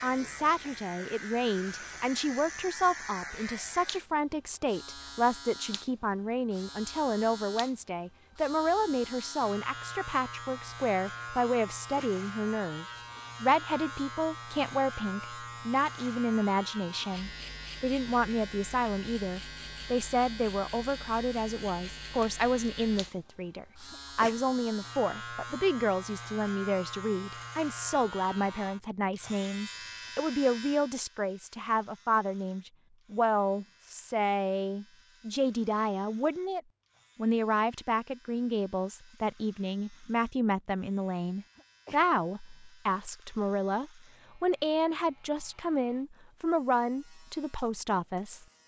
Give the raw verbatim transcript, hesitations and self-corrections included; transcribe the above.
On Saturday it rained, and she worked herself up into such a frantic state lest it should keep on raining until and over Wednesday that Marilla made her sew an extra patchwork square by way of steadying her nerve. Red-headed people can't wear pink, not even in imagination. They didn't want me at the asylum either. They said they were overcrowded as it was. Of course, I wasn't in the fifth reader. I was only in the fourth, but the big girls used to lend me theirs to read. I'm so glad my parents had nice names. It would be a real disgrace to have a father named, well, say, Jedediah, wouldn't it? When they arrived back at Green Gables that evening, Matthew met them in the lane. "Thou?" asked Marilla, when Anne had just come in from a run to the post office.